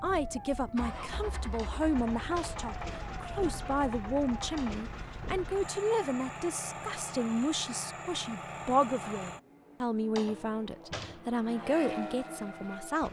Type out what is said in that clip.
I to give up my comfortable home on the housetop, close by the warm chimney, and go to live in that disgusting, mushy, squishy bog of yours. Tell me where you found it, that I may go and get some for myself.